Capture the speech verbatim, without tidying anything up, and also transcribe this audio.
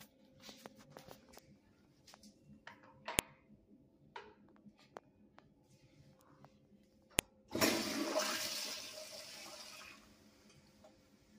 (no speech)